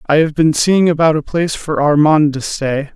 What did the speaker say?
I have been seeing about a place for Armand to stay.